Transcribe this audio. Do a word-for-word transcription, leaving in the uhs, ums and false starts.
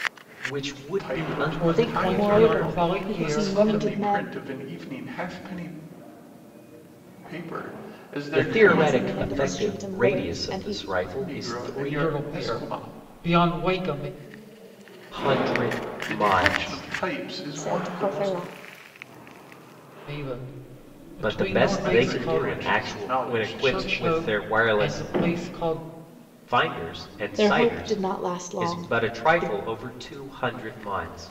which would be virtually the print of an evening halfpenny paper. The theoretic effective radius of this rifle is three beyond Wakeham. Hundred miles. But the best they can do in actual, when equipped with their wireless finders and sighters, is but a trifle over two hundred miles.